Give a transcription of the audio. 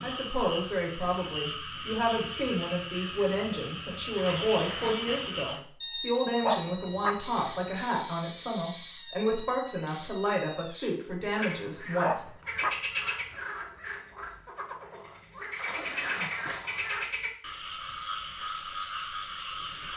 I suppose, very probably, you haven't seen one of these wood engines since you were a boy 40 years ago. The old engine with a wide top like a hat on its funnel, and with sparks enough to light up a suit for damages once.